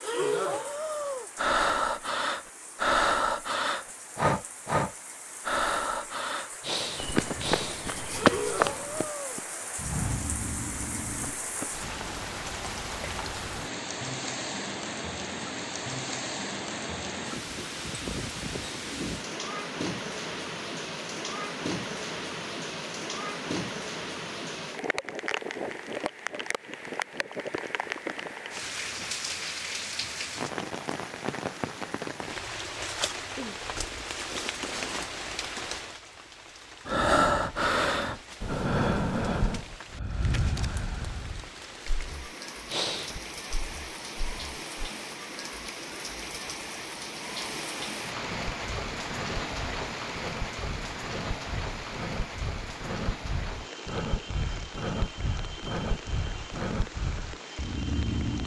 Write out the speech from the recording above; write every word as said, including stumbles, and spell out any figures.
(no speech)